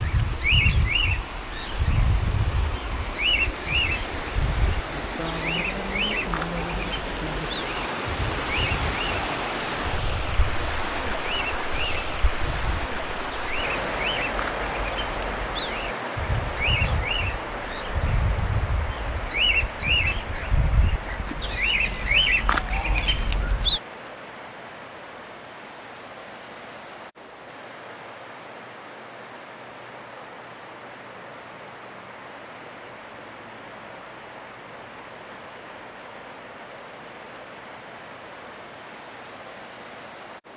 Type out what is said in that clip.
(no speech)